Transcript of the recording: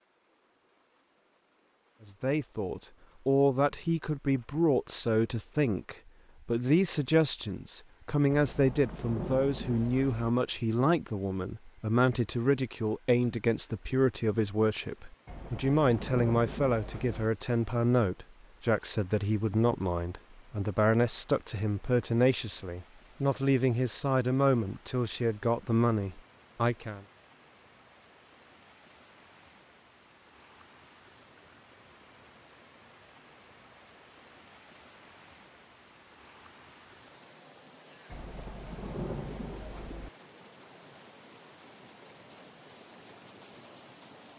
as they thought, or that he could be brought so to think. But these suggestions, coming as they did from those who knew how much he liked the woman, amounted to ridicule aimed against the purity of his worship. "Would you mind telling my fellow to give her a £10 note?" Jack said that he would not mind, and the Baroness stuck to him pertinaciously, not leaving his side a moment till she had got the money. "I can."